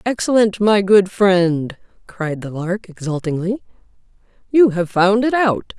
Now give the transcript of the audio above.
"Excellent, my good friend," cried the lark exultingly. "You have found it out.